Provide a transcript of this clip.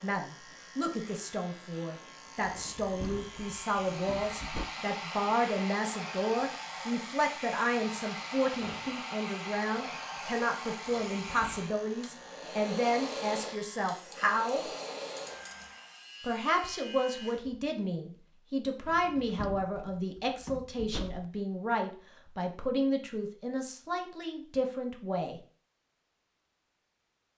Madam, look at this stone floor, that stone roof, these solid walls, that barred and massive door. Reflect that I am some 40 feet underground, cannot perform impossibilities, and then ask yourself, how? Perhaps it was what he did mean. He deprived me, however, of the exultation of being right by putting the truth in a slightly different way.